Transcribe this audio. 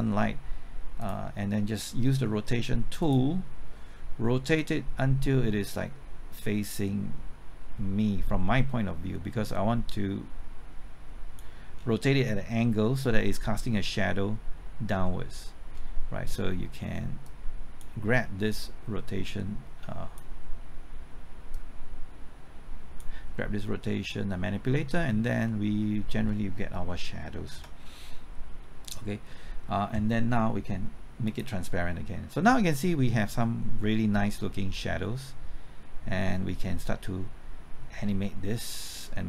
sunlight, and then just use the rotation tool, rotate it until it is like facing me from my point of view, because I want to rotate it at an angle so that it's casting a shadow downwards, right? So you can grab this rotation, manipulator, and then we generally get our shadows. Okay, and then now we can make it transparent again. So now you can see we have some really nice looking shadows, and we can start to animate this and